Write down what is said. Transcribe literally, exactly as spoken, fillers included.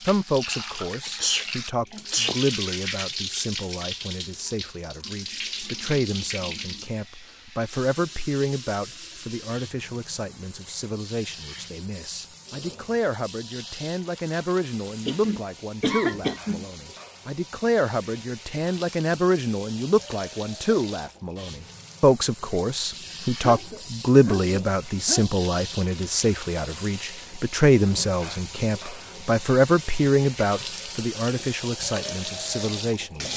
Some folks, of course, who talk glibly about the simple life when it is safely out of reach, betray themselves in camp by forever peering about for the artificial excitements of civilization which they miss. "I declare, Hubbard, you're tanned like an aboriginal, and you look like one, too," laughed Maloney. "I declare, Hubbard, you're tanned like an aboriginal, and you look like one, too," laughed Maloney. Folks, of course, who talk glibly about the simple life when it is safely out of reach, betray themselves in camp by forever peering about for the artificial excitements of civilization.